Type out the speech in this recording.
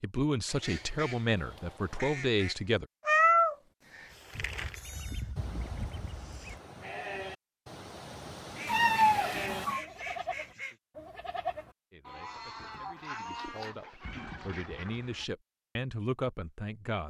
It blew in such a terrible manner that for 12 days together, every day to be swallowed up, nor did any in the ship stand to look up and thank God.